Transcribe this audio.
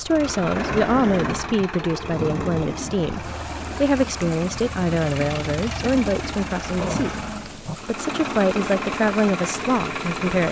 To ourselves, we all know the speed produced by the employment of steam. We have experienced it either on railroads or in boats when crossing the sea. But such a flight is like the traveling of a sloth in comparison.